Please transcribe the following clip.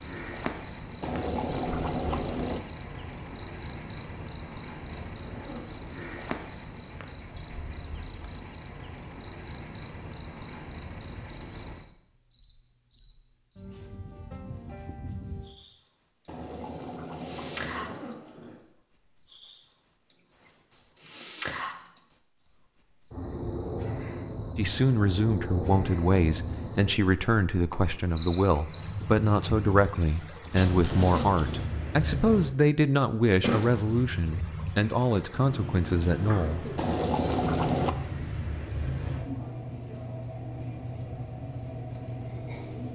She soon resumed her wonted ways, and she returned to the question of the will, but not so directly, and with more art. I suppose they did not wish a revolution, and all its consequences at Knowle.